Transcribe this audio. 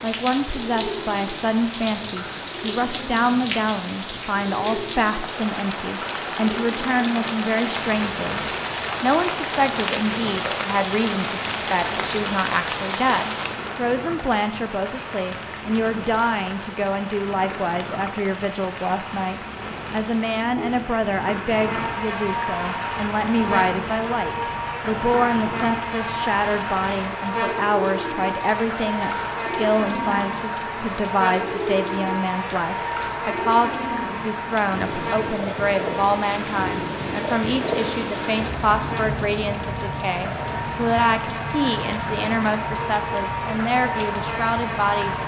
Like one possessed by a sudden fancy, he rushed down the gallery to find all fast and empty, and to return looking very strangely. No one suspected, indeed, or had reason to suspect that she was not actually dead. Rose and Blanche are both asleep, and you are dying to go and do likewise after your vigils last night. As a man and a brother, I beg you'll do so, and let me ride as I like. They bore in the senseless, shattered body, and for hours tried everything that skill and sciences could devise to save the young man's life. I caused to be thrown open the grave of all mankind, and from each issued the faint phosphorid radiance of decay, so that I could see into the innermost recesses, and there view the shrouded bodies of